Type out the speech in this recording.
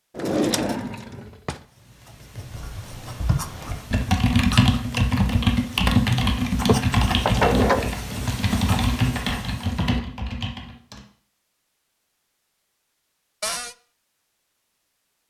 (no speech)